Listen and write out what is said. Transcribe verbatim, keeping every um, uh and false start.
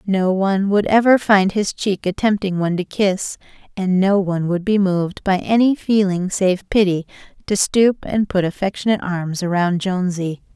No one would ever find his cheek a tempting one to kiss, and no one would be moved by any feeling save pity to stoop and put affectionate arms around Jonesy.